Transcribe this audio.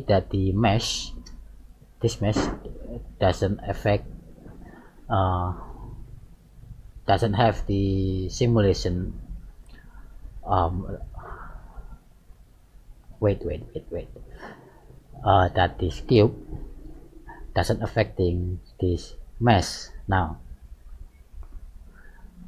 that this mesh doesn't have the simulation. Wait. That this cube doesn't affecting this mesh now.